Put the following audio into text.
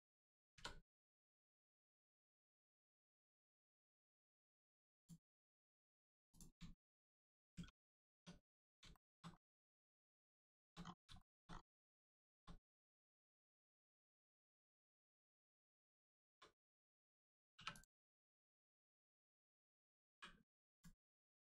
(no speech)